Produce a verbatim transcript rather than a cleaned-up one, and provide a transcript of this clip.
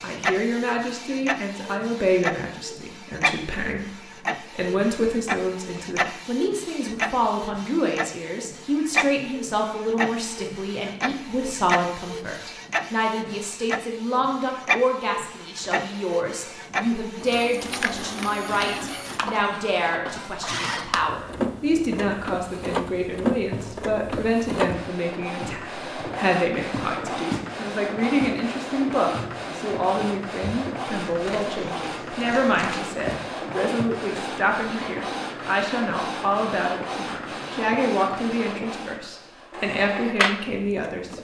I hear your majesty, and I obey your majesty, answered Pang, and went with his nose into the... When these things would fall upon Gue's ears, he would straighten himself a little more stiffly and eat with solid comfort. Neither the estates in Languedoc or Gascony shall be yours. You have dared to question my right, now dare to question my power. These did not cause them any great annoyance, but prevented them from making an attack, had they been inclined to do so. It was like reading an interesting book. So all the new things and the little change. Never mind, she said, resolutely stopping her ear. I shall know all about it tomorrow. Shaggy walked through the entrance first, and after him came the others.